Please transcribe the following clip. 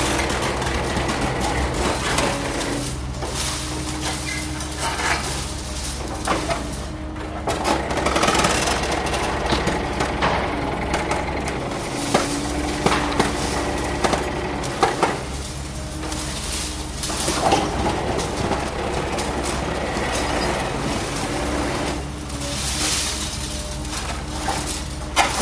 (no speech)